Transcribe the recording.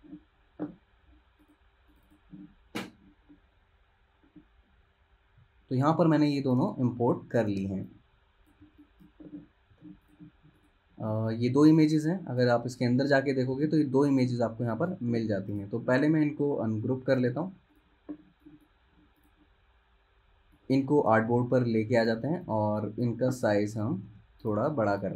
तो यहाँ पर मैंने ये दोनों इंपोर्ट कर ली हैं। ये दो इमेजेस हैं, अगर आप इसके अंदर जाके देखोगे तो ये दो इमेजेस आपको यहाँ पर मिल जाती हैं। तो पहले मैं इनको अनग्रुप कर लेता हूँ, इनको आर्टबोर्ड पर लेके आ जाते हैं और इनका साइज़ हम थोड़ा बड़ा कर